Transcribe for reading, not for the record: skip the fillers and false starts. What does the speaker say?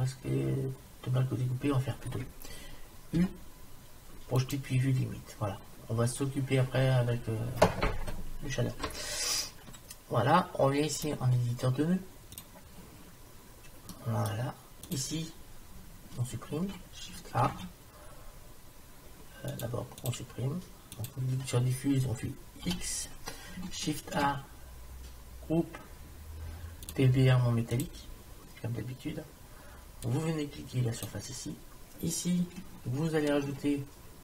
masque de mal découpé, on va faire plutôt U, projeté puis vue limite. Voilà, on va s'occuper après avec le shader. Voilà, on vient ici en éditeur de nœuds. Voilà, ici on supprime, Shift A. D'abord on supprime, donc on clique sur diffuse, on fait X, Shift A, groupe PBR non métallique, comme d'habitude. Vous venez cliquer la surface ici. Ici, vous allez rajouter